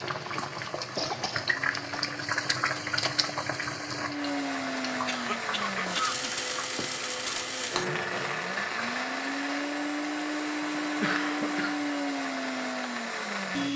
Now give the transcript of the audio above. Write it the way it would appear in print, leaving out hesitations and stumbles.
(no speech)